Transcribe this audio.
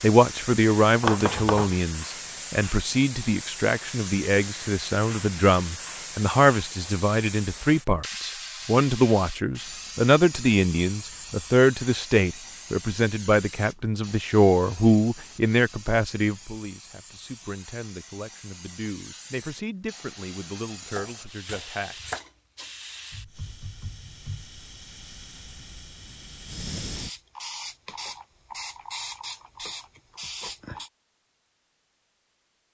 They watch for the arrival of the Chelonians, and proceed to the extraction of the eggs to the sound of the drum, and the harvest is divided into 3 parts, one to the watchers, another to the Indians, the third to the state, represented by the captains of the shore, who, in their capacity of police, have to superintend the collection of the dues. They proceed differently with the little turtles, which are just hatched.